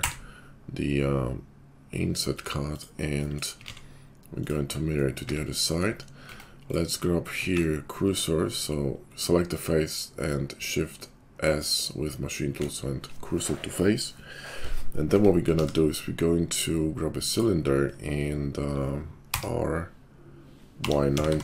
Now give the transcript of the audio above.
the insert card, and we're going to mirror it to the other side. Let's grab here cursor, so select the face and Shift S with machine tools and cursor to face. And then what we're gonna do is we're going to grab a cylinder and our Y90